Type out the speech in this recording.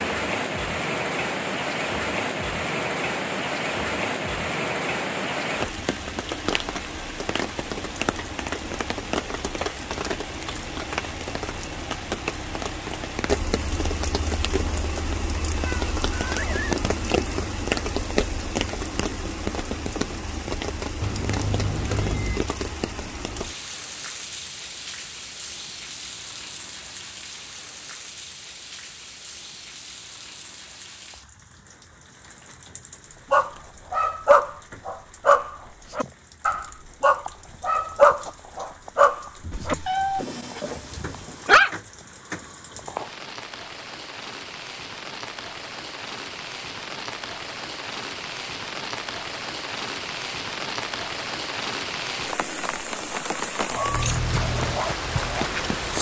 (no speech)